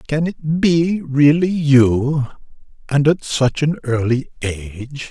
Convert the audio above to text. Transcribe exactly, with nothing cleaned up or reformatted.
Can it be really you, and at such an early age?